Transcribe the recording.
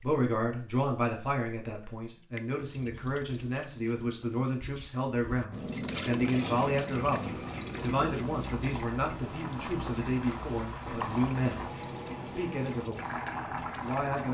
Beauregard, drawn by the firing at that point, and noticing the courage and tenacity with which the Northern troops held their ground, sending in volley after volley, divined at once that these were not the beaten troops of the day before, but new men. Speak at intervals. Why, I've been